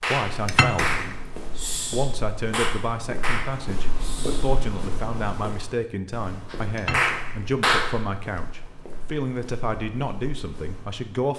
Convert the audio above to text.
Twice I fell. Once I turned up the bisecting passage, but fortunately found out my mistake in time, my hair, and jumped up from my couch, feeling that if I did not do something, I should go off